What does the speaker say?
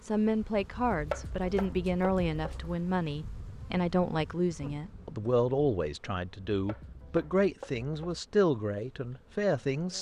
Some men play cards, but I didn't begin early enough to win money, and I don't like losing it. The world always tried to do, but great things were still great, and fair things